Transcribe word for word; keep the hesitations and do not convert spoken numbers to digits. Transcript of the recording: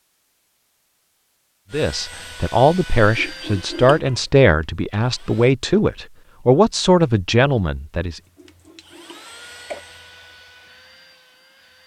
This, that all the parish should start and stare to be asked the way to it, or what sort of a gentleman that is